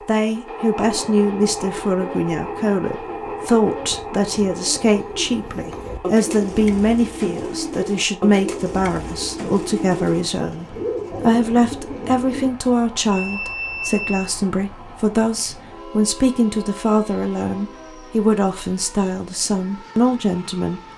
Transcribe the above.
They who best knew Mr. Forough-Guignac thought that he had escaped cheaply, as there had been many fears that he should make the Baroness altogether his own. "I have left everything to our child," said Glastonbury, for thus, when speaking to the father alone, he would often style the son. An old gentleman